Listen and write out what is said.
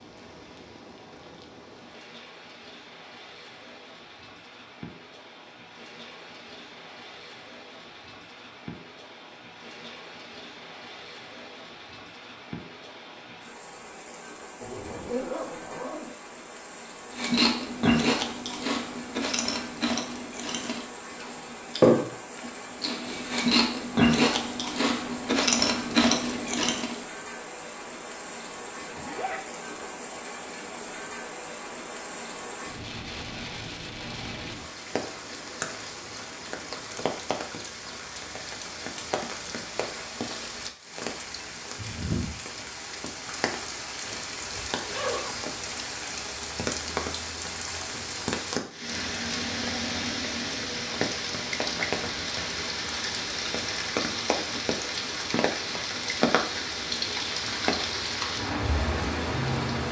(no speech)